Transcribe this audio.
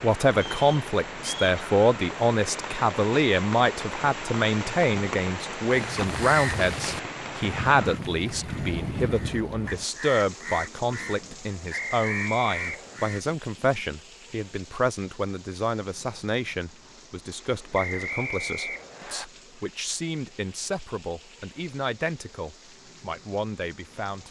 Whatever conflicts, therefore, the honest Cavalier might have had to maintain against Whigs and Roundheads, he had at least been hitherto undisturbed by conflict in his own mind. By his own confession, he had been present when the design of assassination was discussed by his accomplices, which seemed inseparable and even identical, might one day be found to